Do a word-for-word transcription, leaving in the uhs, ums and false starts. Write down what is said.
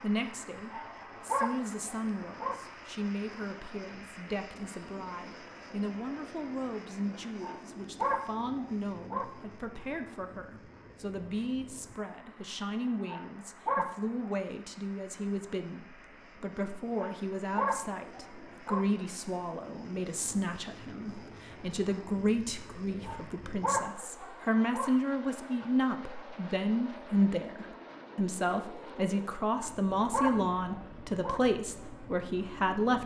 The next day, as soon as the sun rose, she made her appearance decked as a bride in the wonderful robes and jewels which the fond gnome had prepared for her. So the bee spread his shining wings and flew away to do as he was bidden. But before he was out of sight, the greedy swallow made a snatch at him, and to the great grief of the princess, her messenger was eaten up then and there, himself as he crossed the mossy lawn to the place where he had left